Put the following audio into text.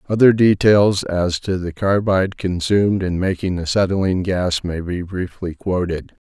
Other details as to the carbide consumed in making acetylene gas may be briefly quoted.